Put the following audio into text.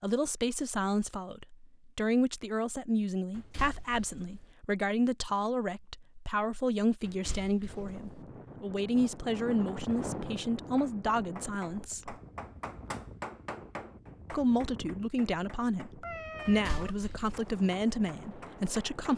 A little space of silence followed, during which the Earl sat musingly, half absently, regarding the tall, erect, powerful young figure standing before him, awaiting his pleasure in motionless, patient, almost dogged silence. Multitude looking down upon him. Now it was a conflict of man to man, and such a conflict